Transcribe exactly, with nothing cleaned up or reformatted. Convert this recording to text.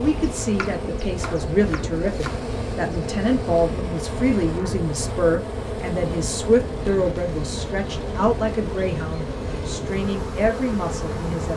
We could see that the pace was really terrific, that Lieutenant Baldwin was freely using the spur, and that his swift thoroughbred was stretched out like a greyhound, straining every muscle in his